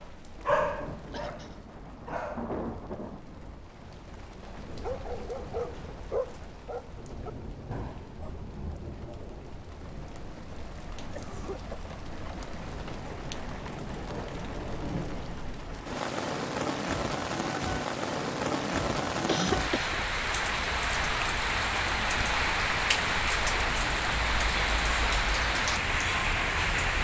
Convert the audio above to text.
(no speech)